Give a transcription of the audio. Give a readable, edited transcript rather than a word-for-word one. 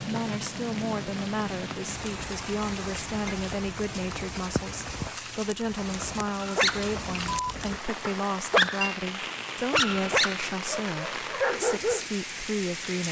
The manner still more than the matter of this speech was beyond the withstanding of any good-natured muscles, though the gentleman's smile was a grave one, and quickly lost in gravity. "Though me as Sir Chasseur, 6 feet 3 of Greenock."